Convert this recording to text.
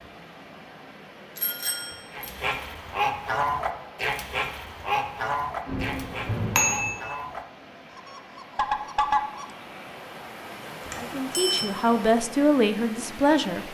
I can teach you how best to allay her displeasure.